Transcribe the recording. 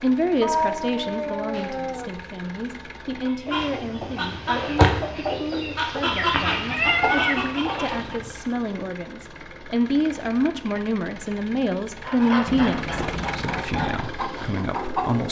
In various crustaceans belonging to distinct families, the anterior antennae are armed with peculiar thread-like glands which are believed to act as smelling organs, and these are much more numerous in the males than in the females. There's a female coming up almost